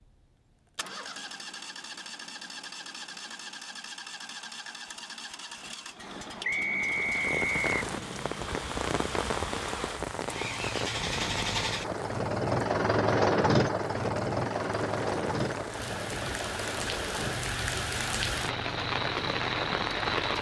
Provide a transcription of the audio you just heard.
(no speech)